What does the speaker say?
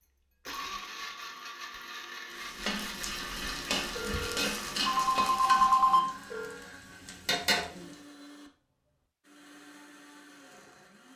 (no speech)